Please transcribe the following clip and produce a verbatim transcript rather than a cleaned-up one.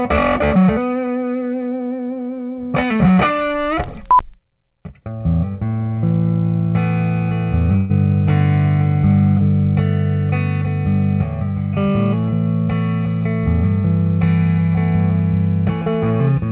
(no speech)